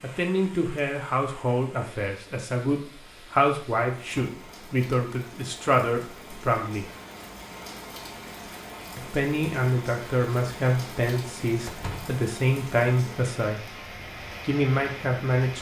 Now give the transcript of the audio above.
Attending to her household affairs as a good housewife should, retorted Strutter promptly. Penny and the doctor must have been seized at the same time as I. Jimmy might have managed